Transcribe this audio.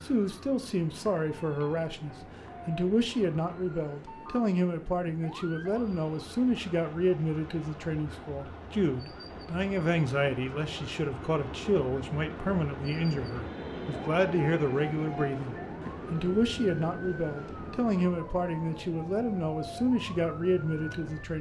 Sue still seemed sorry for her rashness, and to wish she had not rebelled, telling him at parting that she would let him know as soon as she got readmitted to the training school. Jude, dying of anxiety lest she should have caught a chill which might permanently injure her, was glad to hear the regular breathing, and to wish she had not rebelled, telling him at parting that she would let him know as soon as she got readmitted to the training school.